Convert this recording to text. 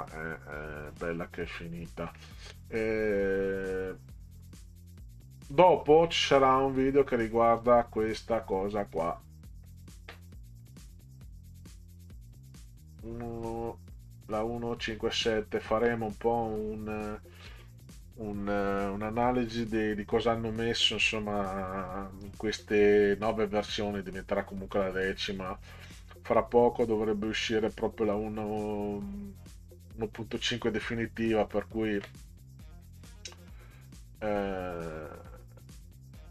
è bella che è finita. Dopo ci sarà un video che riguarda questa cosa qua. La 157, faremo un po' un'analisi di cosa hanno messo, insomma, in queste 9 versioni. Diventerà comunque la 10ª. Fra poco dovrebbe uscire proprio la 1.5 definitiva, per cui